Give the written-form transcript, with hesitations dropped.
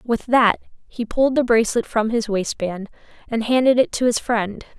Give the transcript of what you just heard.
With that, he pulled the bracelet from his waistband and handed it to his friend.